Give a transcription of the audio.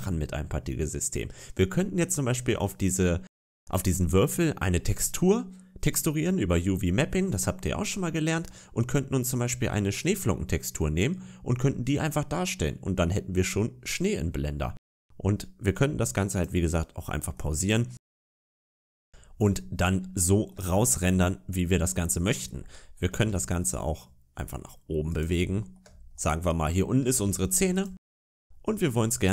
dran mit einem Partikelsystem. Wir könnten jetzt zum Beispiel auf diesen Würfel eine Textur texturieren über UV-Mapping, das habt ihr auch schon mal gelernt, und könnten uns zum Beispiel eine Schneeflockentextur nehmen und könnten die einfach darstellen und dann hätten wir schon Schnee in Blender. Und wir könnten das Ganze halt, wie gesagt, auch einfach pausieren und dann so rausrendern, wie wir das Ganze möchten. Wir können das Ganze auch einfach nach oben bewegen. Sagen wir mal, hier unten ist unsere Szene und wir wollen es gerne